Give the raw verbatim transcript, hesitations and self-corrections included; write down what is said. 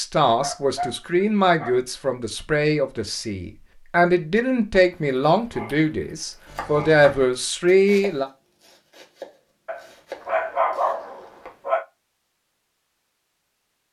task was to screen my goods from the spray of the sea. And it didn't take me long to do this, for there were three